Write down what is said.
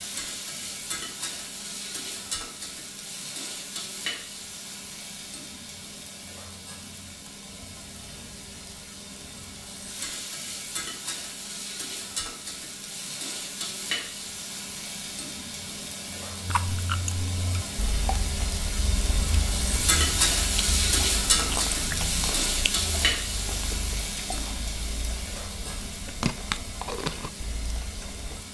(no speech)